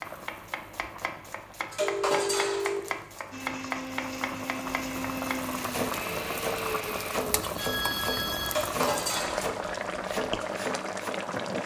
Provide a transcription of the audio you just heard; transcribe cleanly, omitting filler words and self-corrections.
(no speech)